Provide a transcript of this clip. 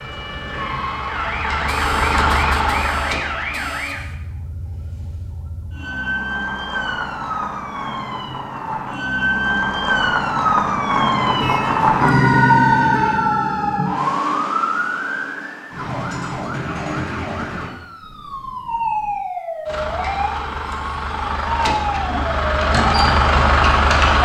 (no speech)